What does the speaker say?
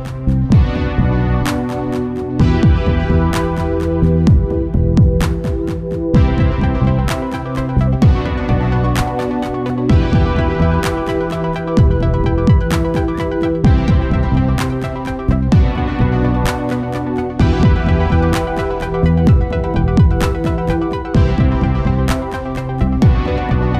(no speech)